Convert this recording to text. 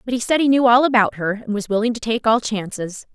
but he said he knew all about her and was willing to take all chances.